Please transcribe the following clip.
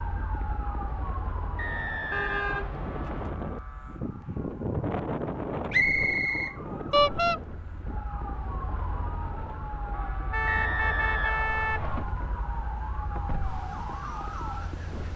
(no speech)